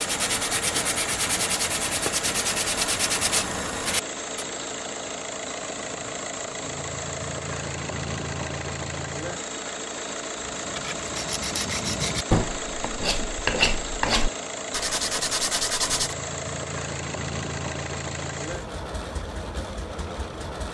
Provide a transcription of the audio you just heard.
(no speech)